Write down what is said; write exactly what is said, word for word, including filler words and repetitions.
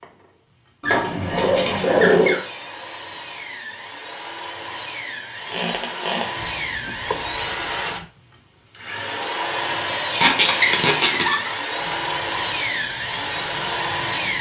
(no speech)